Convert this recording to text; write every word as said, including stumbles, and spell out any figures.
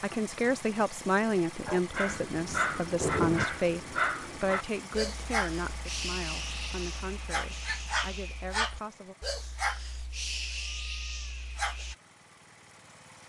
I can scarcely help smiling at the implicitness of this honest faith, but I take good care not to smile. On the contrary, I give every possible...